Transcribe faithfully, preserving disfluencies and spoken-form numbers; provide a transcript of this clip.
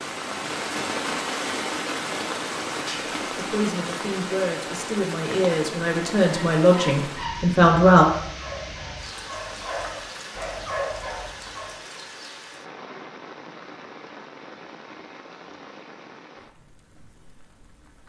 The poison of the fiend birds was still in my ears when I returned to my lodging and found Ralph.